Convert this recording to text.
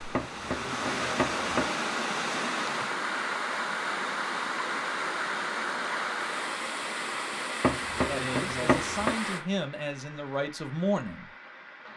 That is, as assigned to him as in the rites of mourning.